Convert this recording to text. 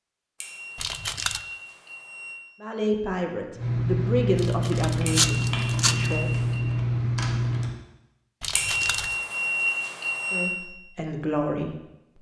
Ballet pirate, the brigand of the Amazing. Short and glory.